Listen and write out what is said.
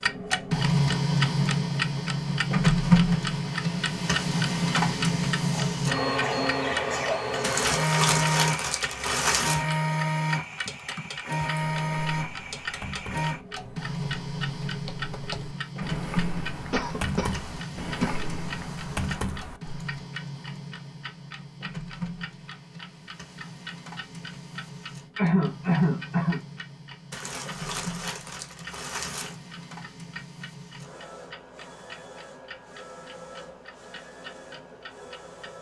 (no speech)